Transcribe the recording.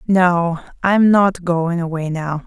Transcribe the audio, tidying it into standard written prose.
No, I'm not going away now.